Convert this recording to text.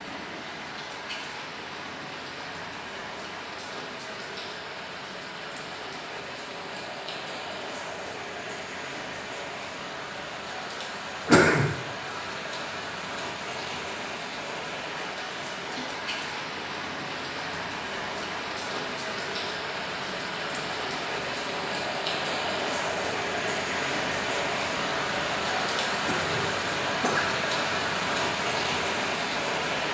(no speech)